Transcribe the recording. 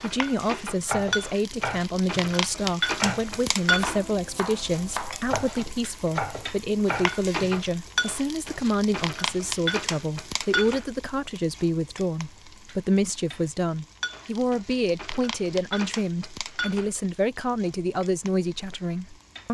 The junior officer served as aide-de-camp on the general's staff and went with him on several expeditions, outwardly peaceful, but inwardly full of danger. As soon as the commanding officers saw the trouble, they ordered that the cartridges be withdrawn. But the mischief was done. He wore a beard, pointed and untrimmed, and he listened very calmly to the others' noisy chattering.